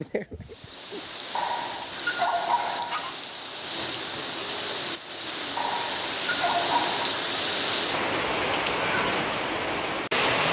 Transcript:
(no speech)